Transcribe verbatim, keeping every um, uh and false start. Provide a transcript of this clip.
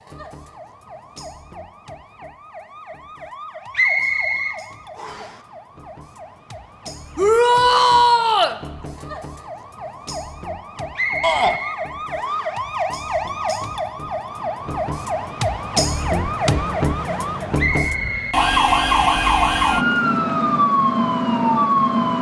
(no speech)